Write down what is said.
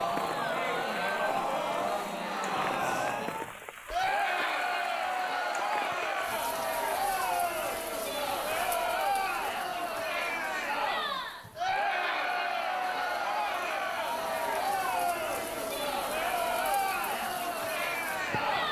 (no speech)